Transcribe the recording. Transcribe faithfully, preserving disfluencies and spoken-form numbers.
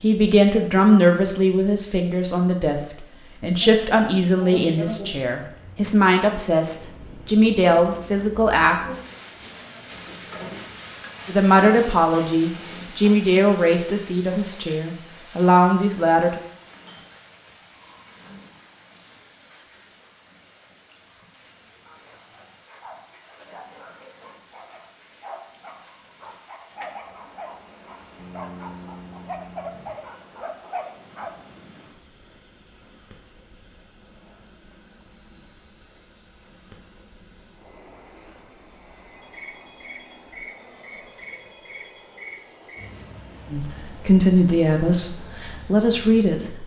He began to drum nervously with his fingers on the desk and shift uneasily in his chair, his mind obsessed. Jimmie Dale's physical act. With a muttered apology, Jimmie Dale raised the seat of his chair, allowing this latter to continued the abbess. Let us read it.